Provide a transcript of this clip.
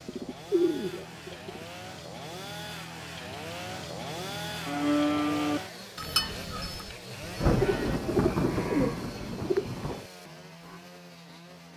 (no speech)